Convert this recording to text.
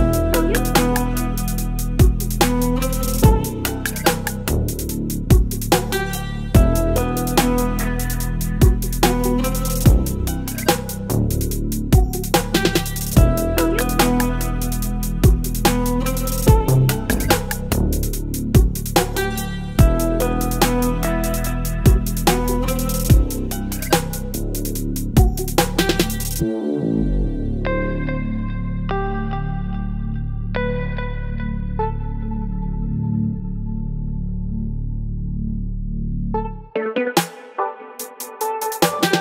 (no speech)